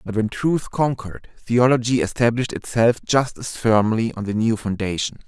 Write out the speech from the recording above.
But when truth conquered, theology established itself just as firmly on the new foundation.